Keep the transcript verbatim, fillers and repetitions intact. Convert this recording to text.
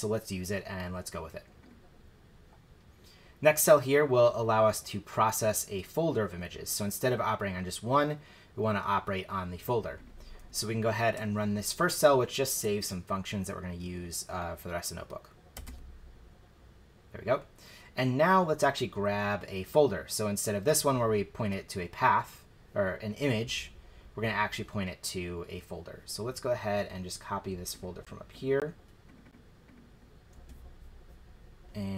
So let's use it and let's go with it. Next cell here will allow us to process a folder of images. So instead of operating on just one, we want to operate on the folder. So we can go ahead and run this first cell, which just saves some functions that we're going to use uh, for the rest of the notebook. There we go. And now let's actually grab a folder. So instead of this one where we point it to a path or an image, we're going to actually point it to a folder. So let's go ahead and just copy this folder from up here. And